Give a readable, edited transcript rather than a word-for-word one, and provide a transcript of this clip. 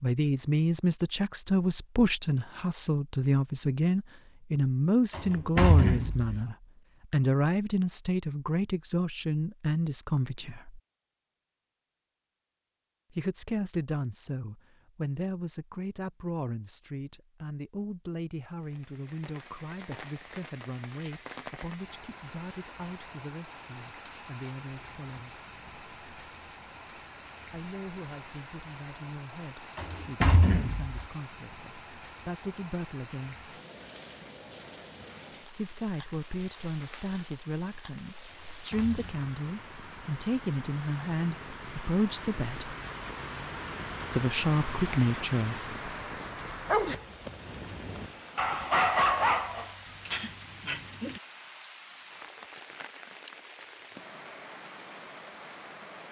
By these means Mr Chuckster was pushed and hustled to the office again in a most inglorious manner, and arrived in a state of great exhaustion and discomfiture. He had scarcely done so when there was a great uproar in the street, and the old lady hurrying to the window cried that Whisker had run away, upon which Kit darted out to the rescue, and the others followed. "I know who has been putting that in your head," replied Sam disconsolately. "That's little Bertle again." His guide, who appeared to understand his reluctance, trimmed the candle, and taking it in her hand, approached the bed. Of a sharp, quick nature,